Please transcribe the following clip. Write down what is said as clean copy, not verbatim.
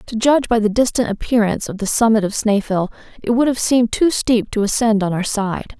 To judge by the distant appearance of the summit of Snaefell, it would have seemed too steep to ascend on our side.